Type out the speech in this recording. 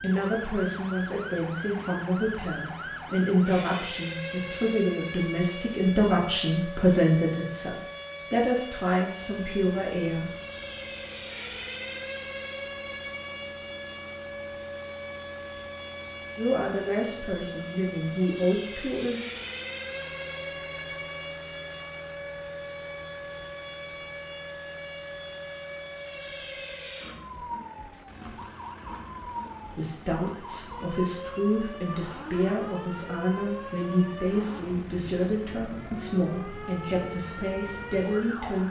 Another person was advancing from the hotel. An interruption, literally a domestic interruption, presented itself. Let us try some purer air. You are the last person living who ought to his doubts of his truth and despair of his honor when he basely deserted her once more and kept his face steadily turned